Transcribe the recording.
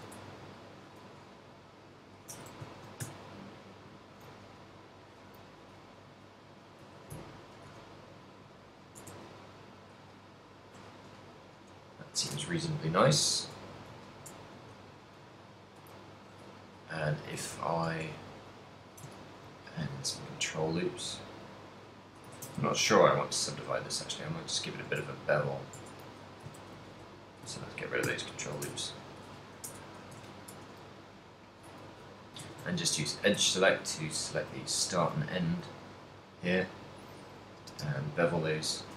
That seems reasonably nice. And if I add some control loops, I'm not sure I want to subdivide this actually, I might just give it a bit of a bevel. So let's get rid of those control loops. And just use edge select to select the start and end here. And bevel those